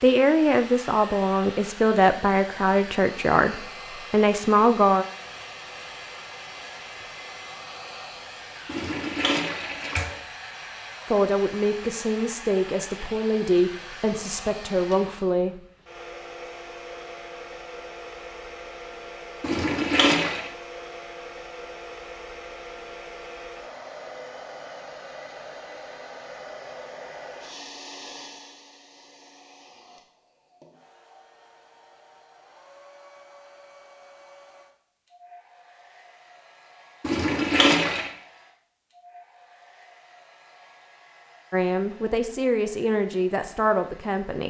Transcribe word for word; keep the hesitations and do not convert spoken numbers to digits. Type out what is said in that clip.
The area of this oblong is filled up by a crowded churchyard and a small garden. Thought I would make the same mistake as the poor lady and suspect her wrongfully. With a serious energy that startled the company.